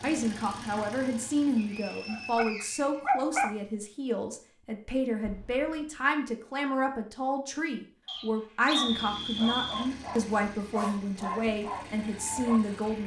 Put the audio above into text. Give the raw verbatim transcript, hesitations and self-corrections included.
Eisenkopf, however, had seen him go and followed so closely at his heels that Peter had barely time to clamber up a tall tree, where Eisenkopf could not leave his wife before he went away and had seen the golden